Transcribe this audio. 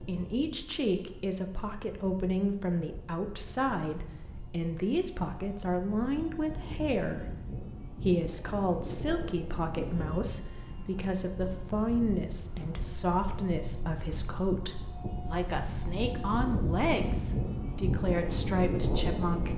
In each cheek is a pocket opening from the outside, and these pockets are lined with hair. He is called Silky Pocket Mouse because of the fineness and softness of his coat. "Like a snake on legs," declared Striped Chipmunk.